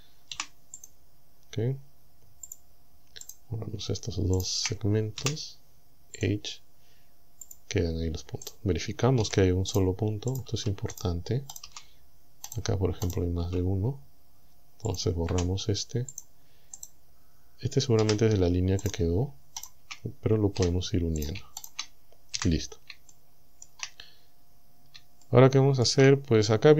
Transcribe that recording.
Ok. Ponemos estos dos segmentos. H. Quedan ahí los puntos. Verificamos que hay un solo punto. Esto es importante. Acá, por ejemplo, hay más de uno. Entonces borramos este. Este seguramente es de la línea que quedó, pero lo podemos ir uniendo. Listo. Ahora, ¿qué vamos a hacer? Pues acá